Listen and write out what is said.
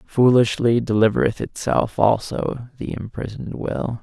foolishly delivereth itself also the imprisoned will.